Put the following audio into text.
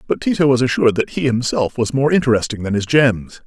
But Tito was assured that he himself was more interesting than his gems.